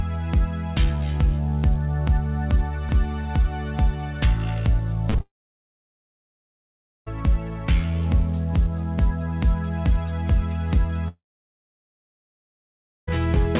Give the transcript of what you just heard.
(no speech)